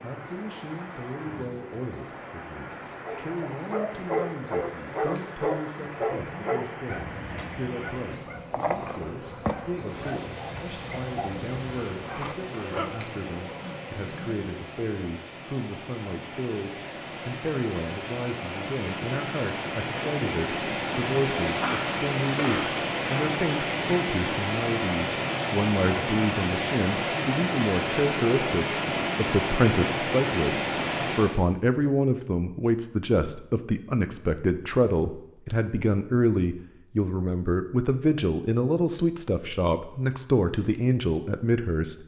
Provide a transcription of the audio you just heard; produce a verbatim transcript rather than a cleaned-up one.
After machine very well oiled figures, carry one or two lines with you. Don't tie yourself up to go straight. Sit upright. These skills, skills are cool. Let's try a down word and get where we're after them. It has created the fairies, whom the sunlight fills, and fairyland rises again in our hearts at the sight of it. The voices of friendly lutes, and their faint, soul-piercing melodies. One large bruise on the shin is even more characteristic of the Prentice cyclist, for upon every one of them waits the jest of the unexpected treadle. It had begun early, you'll remember, with a vigil in a little sweetstuff shop next door to the Angel at Midhurst.